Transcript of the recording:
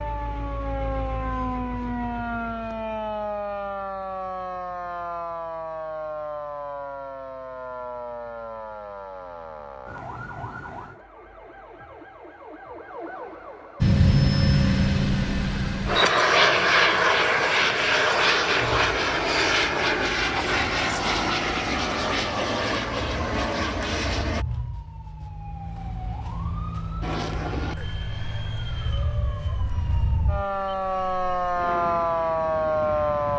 (no speech)